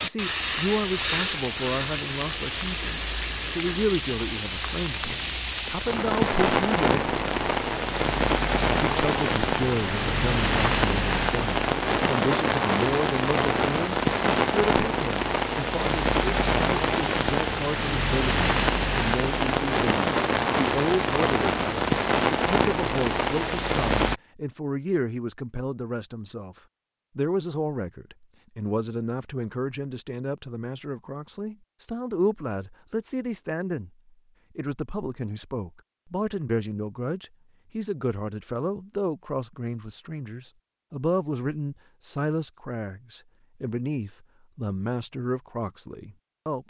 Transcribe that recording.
See, you are responsible for our having lost our champion, so we really feel that you have a claim here. Up and down, post-me words. He chuckled with joy when the dummy knocked him into a corner. Ambitious of more than local fame, he secured a patron and fought his first fight against Jack Barton of Birmingham in May 1880 at the Old Borderers Club. The kick of a horse broke his thigh, and for a year he was compelled to rest himself. There was his whole record. And was it enough to encourage him to stand up to the master of Croxley? Stand up, lad. Let's see thee standing. It was the publican who spoke. Barton bears you no grudge. He's a good-hearted fellow, though cross-grained with strangers. Above was written, Silas Craggs, and beneath, the Master of Croxley. Oh,